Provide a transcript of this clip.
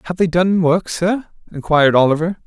"Have they done work, sir?" inquired Oliver.